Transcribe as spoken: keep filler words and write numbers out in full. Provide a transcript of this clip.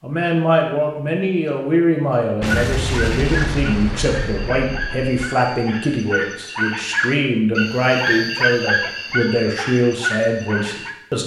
A man might walk many a weary mile and never see a living thing except the white, heavy flapping kittiwakes, which screamed and cried to each other with their shrill, sad voices.